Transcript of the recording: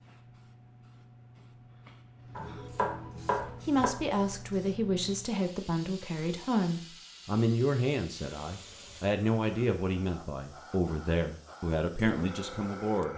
He must be asked whether he wishes to have the bundle carried home. I'm in your hands, said I. I had no idea of what he meant by over there, who had apparently just come aboard.